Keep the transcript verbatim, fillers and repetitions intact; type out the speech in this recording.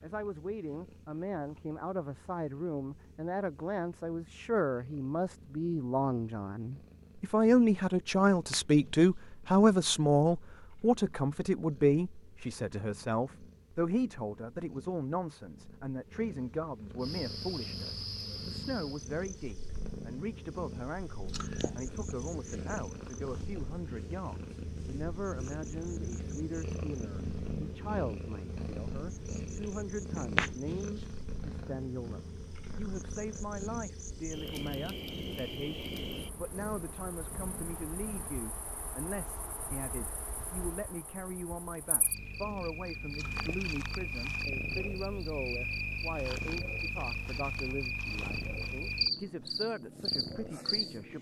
As I was waiting, a man came out of a side room, and at a glance I was sure he must be Long John. If I only had a child to speak to, however small, what a comfort it would be, she said to herself, though he told her that it was all nonsense and that trees and gardens were mere foolishness. The snow was very deep and reached above her ankles, and it took her almost an hour to go a few hundred yards. She never imagined a sweeter steamer. A child might steal her. Two hundred tons, named Hispaniola. You have saved my life, dear little Maya, said he. But now the time has come for me to leave you, unless, he added, you will let me carry you on my back, far away from this gloomy prison. A pretty rum go if Squire ain't to talk, the doctor lives to, I think. It is absurd that such a pretty creature should